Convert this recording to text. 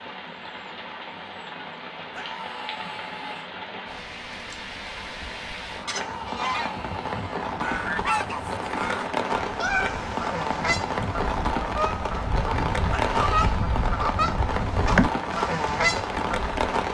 (no speech)